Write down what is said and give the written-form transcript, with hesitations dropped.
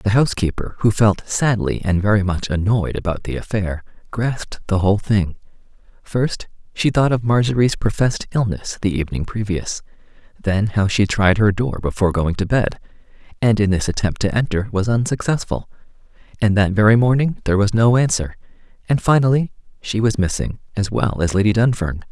The housekeeper, who felt sadly and very much annoyed about the affair, grasped the whole thing. First, she thought of Marjorie's professed illness the evening previous, then how she tried her door before going to bed, and in this attempt to enter was unsuccessful, and that very morning there was no answer, and finally she was missing, as well as Lady Dunfern.